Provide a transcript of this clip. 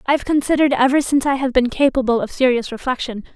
I've considered ever since I have been capable of serious reflection